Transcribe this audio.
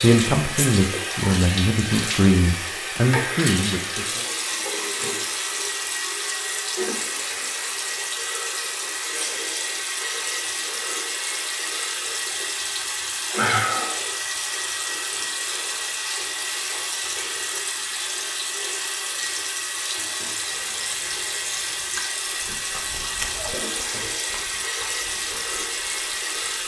The encompassing lists were magnificent screens, and through which